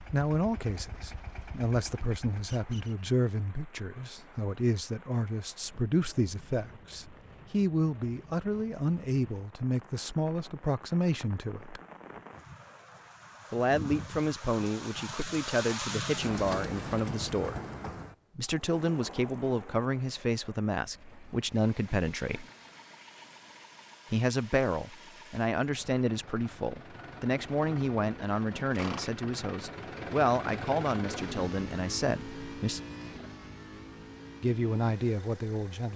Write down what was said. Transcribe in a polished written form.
Now, in all cases, unless the person has happened to observe in pictures how it is that artists produce these effects, he will be utterly unable to make the smallest approximation to it. The lad leaped from his pony, which he quickly tethered to the hitching bar in front of the store. Mr. Tilden was capable of covering his face with a mask, which none could penetrate. He has a barrel, and I understand it is pretty full. The next morning he went, and on returning, said to his host, "Well, I called on Mr. Tilden, and I said, Give you an idea of what the old gentleman